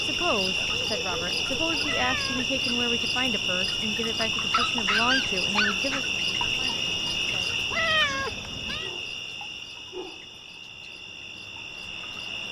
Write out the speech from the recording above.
Suppose, said Robert, suppose we asked to be taken where we could find a purse and give it back to the person it belonged to, and they would give us...